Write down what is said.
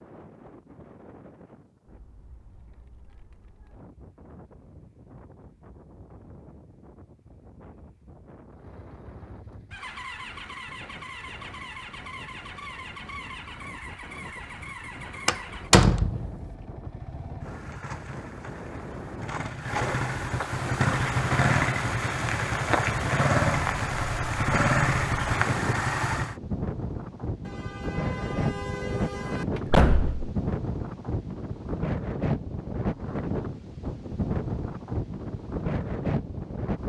(no speech)